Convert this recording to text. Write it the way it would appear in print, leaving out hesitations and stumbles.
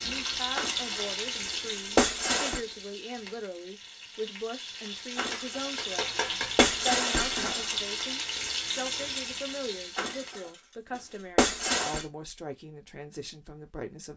These paths are bordered in trees, figuratively and literally, with bush and trees of his own selection, setting out in cultivation, sheltered with the familiar, the habitual, the customary. All the more striking the transition from the brightness of